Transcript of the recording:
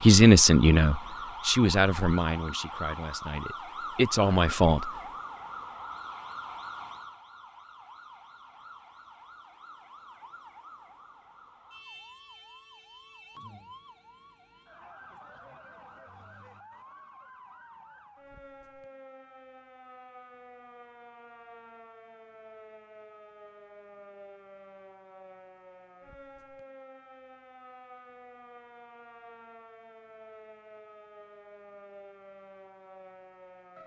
He's innocent, you know. She was out of her mind when she cried last night. It's all my fault.